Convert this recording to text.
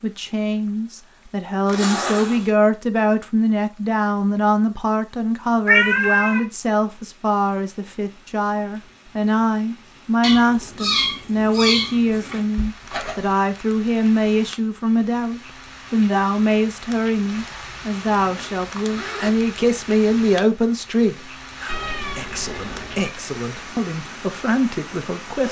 with chains that held him so begirt about from the neck down, that on the part uncovered it wound itself as far as the 5th gyre. And I, my master, now wait here for me, that I through him may issue from a doubt, when thou mayst hurry me, as thou shalt will. And he kissed me in the open street. Excellent, excellent. A frantic little question.